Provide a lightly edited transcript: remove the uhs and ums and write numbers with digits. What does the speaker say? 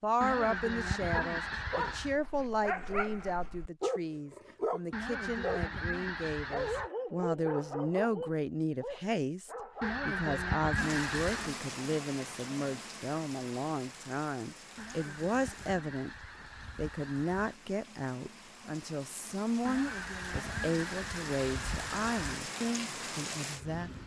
Far up in the shadows, a cheerful light gleamed out through the trees from the kitchen at Green Gables. While there was no great need of haste, because Ozma and Dorothy could live in a submerged dome a long time, it was evident they could not get out until someone was able to raise the island in an exact